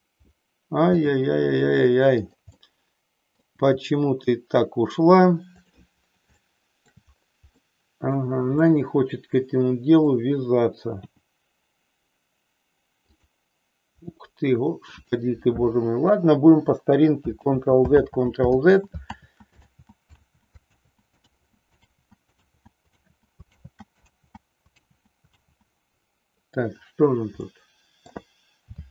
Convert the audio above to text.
Ай-яй-яй-яй-яй-яй. Почему ты так ушла? Ага, она не хочет к этому делу ввязаться. Ух ты, господи ты, боже мой. Ладно, будем по старинке Ctrl-Z, Ctrl-Z. Так, что же тут?